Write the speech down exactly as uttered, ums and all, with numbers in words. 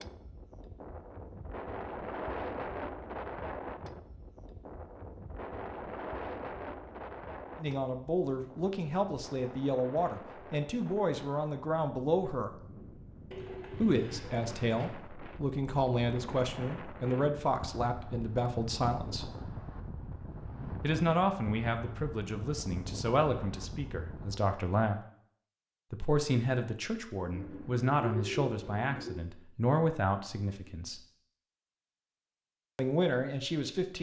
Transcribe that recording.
On a boulder, looking helplessly at the yellow water, and two boys were on the ground below her. "Who is?" asked Hale, looking calmly at his questioner, and the red fox lapsed into baffled silence. It is not often we have the privilege of listening to so eloquent a speaker as Doctor Lamb. The porcine head of the churchwarden was not on his shoulders by accident, nor without significance. Winter, and she was fifteen.